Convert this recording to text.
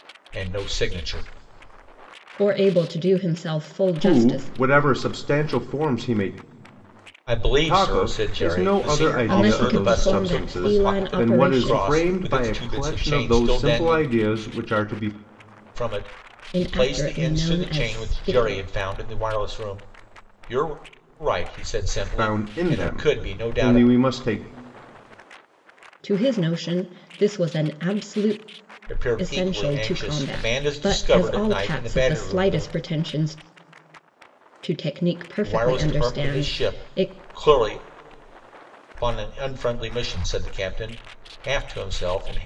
and no signature. Or able to do himself full justice. Whatever substantial forms he may... I believe so, said Jerry. No other idea of those substances than what is framed by a collection of those simple ideas which are to be... From it, he placed the ends to the chain which Jerry had found in the wireless room. You're right, he said simply. Found in them. There could be no doubt. Only we must take... To his notion, this was an absolute essential to combat. But as all cats with the slightest pretensions to technique perfectly understand, it clearly on an unfriendly mission, said the captain, half to himself and